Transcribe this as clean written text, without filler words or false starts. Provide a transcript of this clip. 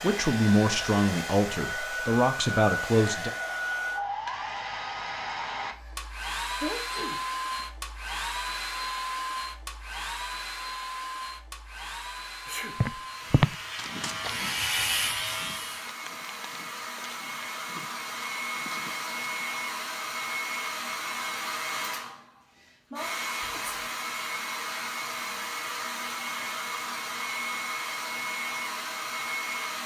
Which will be more strongly altered? The rocks about a closed door.